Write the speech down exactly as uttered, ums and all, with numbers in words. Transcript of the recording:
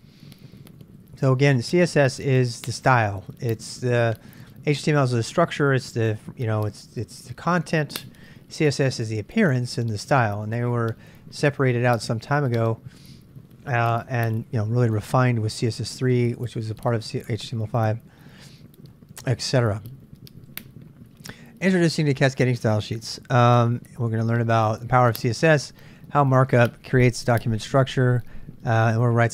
So again, C S S is the style. It's the H T M L is the structure. It's the you know it's it's the content. C S S is the appearance and the style, and they were separated out some time ago, uh, and you know really refined with C S S three, which was a part of H T M L five, et cetera. Introducing to cascading style sheets. Um, we're going to learn about the power of C S S, how markup creates document structure, uh, and we'll write